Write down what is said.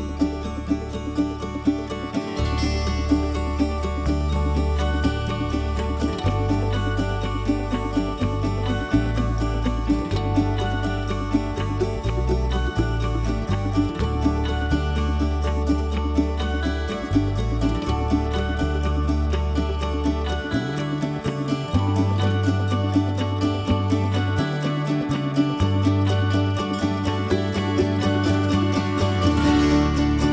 (no speech)